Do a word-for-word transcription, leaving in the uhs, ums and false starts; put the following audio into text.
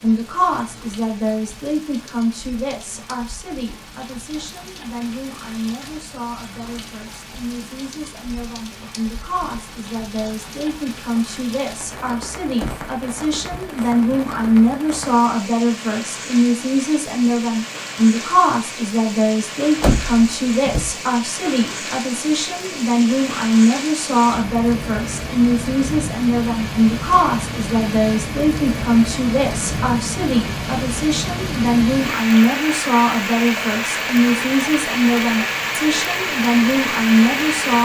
And the cost is that there is lately come to this, our city, a physician than whom I never saw a better first in diseases and their And the cost is that there is lately come to this, our city, a physician than whom I never saw a better first in diseases and their And the cost is that there is lately come to this, our city, a physician than whom I never saw a better first in diseases and their And the cost is that there is lately come to this, our city, a physician than whom I never saw a better first in diseases and their Physician than whom I never saw